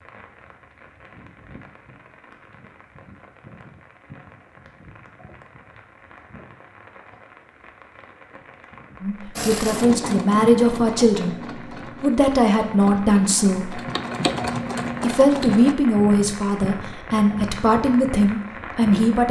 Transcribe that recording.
You proposed the marriage of our children. Would that I had not done so. He fell to weeping over his father, and at parting with him, and he but